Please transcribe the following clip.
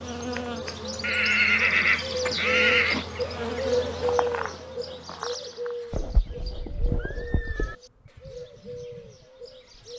(no speech)